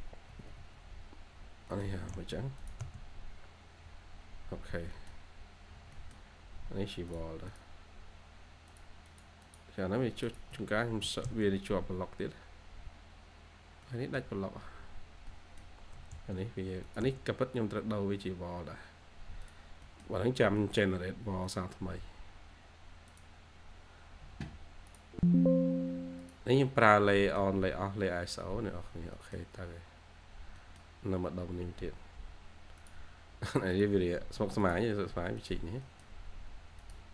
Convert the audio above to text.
này màu trắng. Ok, này chỉ vào đó. Giờ nó bị chút chúng ta sợ về đi chụp block tiếp. Anh ấy đánh block. Anh ấy vì anh ấy cặp bất nhung trật đầu với chỉ vào đó. Và đánh chạm generate vào sang thay mày. Nếu như pra lay on lay off lay ISO này ok ta về nằm ở đồng niềm tiền này đi về smoke smile như smile bị chỉnh nhé.